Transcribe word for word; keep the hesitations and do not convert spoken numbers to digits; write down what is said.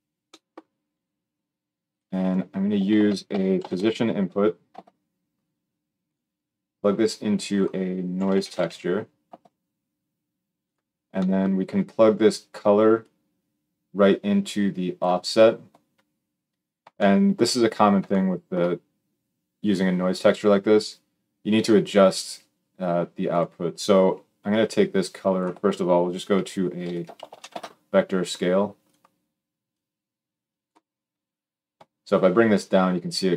And I'm going to use a position input, plug this into a noise texture, and then we can plug this color right into the offset. And this is a common thing with the using a noise texture like this. You need to adjust uh, the output. So I'm going to take this color, first of all, we'll just go to a vector scale. So if I bring this down, you can see it